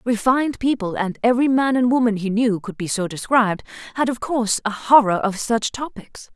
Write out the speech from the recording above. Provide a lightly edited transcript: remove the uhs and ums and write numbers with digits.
Refined people, and every man and woman he knew could be so described, had of course a horror of such topics.